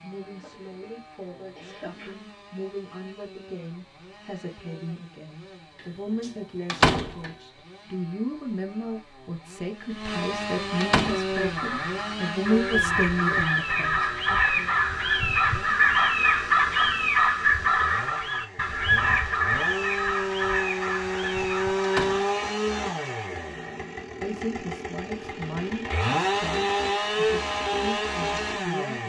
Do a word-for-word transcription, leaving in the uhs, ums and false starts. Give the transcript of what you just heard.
moving slowly forward, stopping, moving onward again, hesitating again. The woman at last approached. Do you remember what sacred place that man has spoken? The woman was standing on the place. Is it his wife's mind?